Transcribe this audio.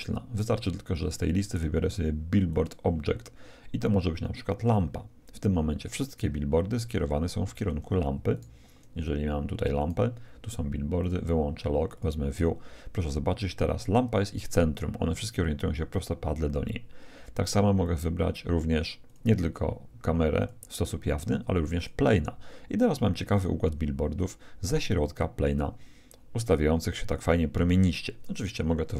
Wystarczy tylko, że z tej listy wybiorę sobie Billboard Object i to może być na przykład lampa. W tym momencie wszystkie billboardy skierowane są w kierunku lampy. Jeżeli mam tutaj lampę, tu są billboardy, wyłączę log, wezmę view. Proszę zobaczyć, teraz lampa jest ich centrum. One wszystkie orientują się prostopadle do niej. Tak samo mogę wybrać również nie tylko kamerę w sposób jawny, ale również plane'a. I teraz mam ciekawy układ billboardów ze środka plane'a, ustawiających się tak fajnie promieniście. Oczywiście mogę to